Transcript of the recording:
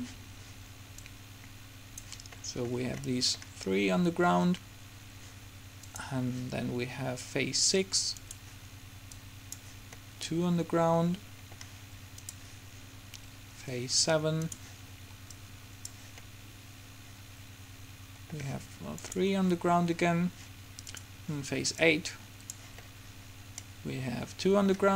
So we have these 3 on the ground, and then we have phase 6, 2 on the ground, phase 7, we have 3 on the ground again, and phase 8 we have 2 on the ground.